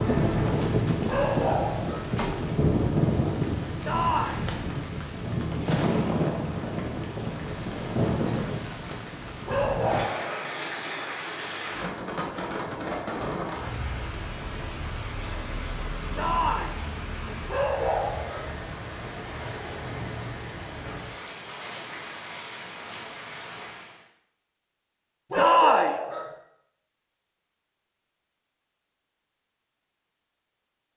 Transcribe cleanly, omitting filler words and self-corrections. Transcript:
(no speech)